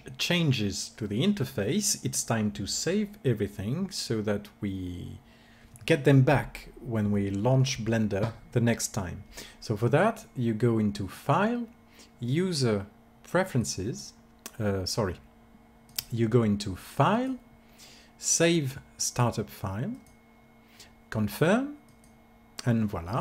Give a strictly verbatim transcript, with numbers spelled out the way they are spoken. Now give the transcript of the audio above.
changes to the interface, it's time to save everything so that we get them back when we launch Blender the next time. So for that, you go into File, User Preferences, uh, sorry, you go into File, Save Startup File, Confirm, and voila.